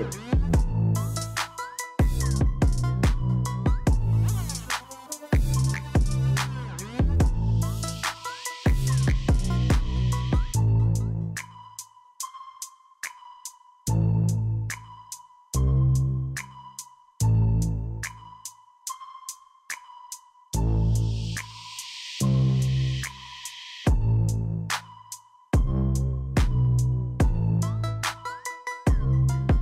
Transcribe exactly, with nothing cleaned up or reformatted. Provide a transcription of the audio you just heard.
(no speech)